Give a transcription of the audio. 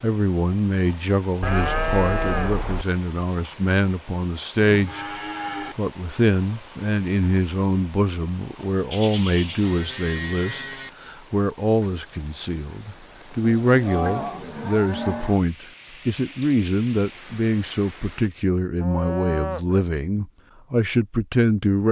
Everyone may juggle his part and represent an honest man upon the stage, but within and in his own bosom, where all may do as they list, where all is concealed, to be regular, there's the point. Is it reason that, being so particular in my way of living, I should pretend to